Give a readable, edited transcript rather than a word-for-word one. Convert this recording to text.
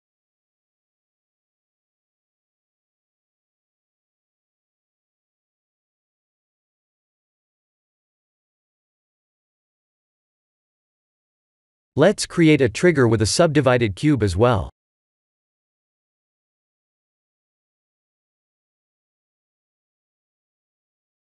Let's create a trigger with a subdivided cube as well.